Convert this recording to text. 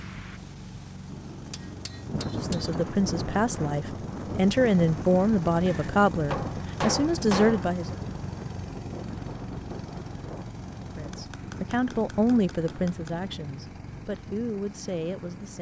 Consciousness of the prince's past life, enter and inform the body of a cobbler as soon as deserted by his prince, accountable only for the prince's actions, but who would say it was the same